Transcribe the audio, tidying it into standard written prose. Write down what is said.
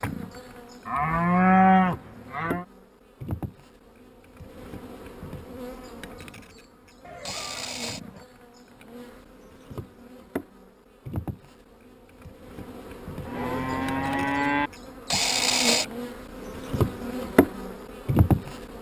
(no speech)